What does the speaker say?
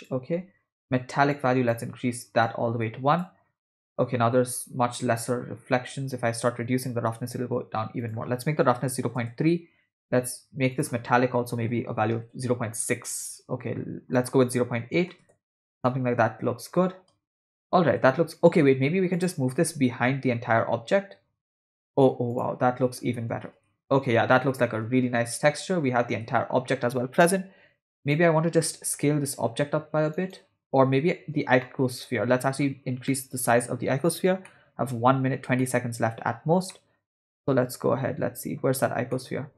Okay, metallic value, let's increase that all the way to 1. Okay, now there's much lesser reflections. If I start reducing the roughness, it'll go down even more. Let's make the roughness 0.3. Let's make this metallic also maybe a value of 0.6. Okay, let's go with 0.8. Something like that looks good. All right, that looks okay. Wait, maybe we can just move this behind the entire object. Oh wow, that looks even better. Okay, yeah, that looks like a really nice texture. We have the entire object as well present. Maybe I want to just scale this object up by a bit, or maybe the icosphere. Let's actually increase the size of the icosphere. I have 1 minute 20 seconds left at most. So let's go ahead. Let's see, where's that icosphere?